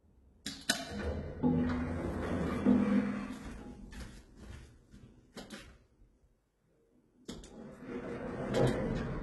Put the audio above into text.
(no speech)